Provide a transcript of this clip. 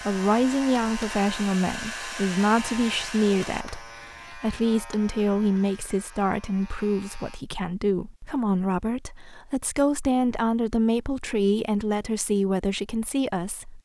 A rising young professional man is not to be sneered at least until he makes his start and proves what he can do. Come on, Robert, let's go stand under the maple tree and let her see whether she can see us.